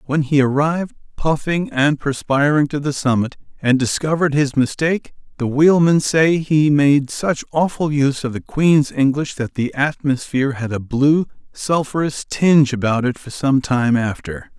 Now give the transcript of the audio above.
When he arrived, puffing and perspiring, to the summit, and discovered his mistake, the wheelmen say he made such awful use of the Queen's English that the atmosphere had a blue, sulphurous tinge about it for some time after.